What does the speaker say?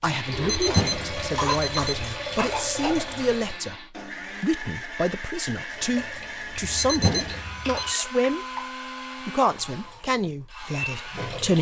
"I haven't opened it," said the White Rabbit, "but it seems to be a letter written by the prisoner to somebody not swim. You can't swim, can you?" he added, turning